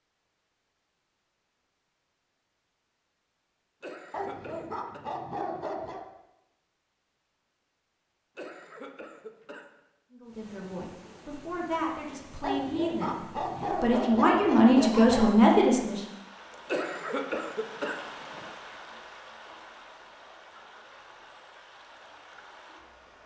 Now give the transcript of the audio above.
Get their boy. Before that, they're just plain heathen. But if you want your money to go to a Methodist mission,